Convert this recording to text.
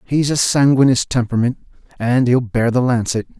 He's a sanguineous temperament, and he'll bear the lancet.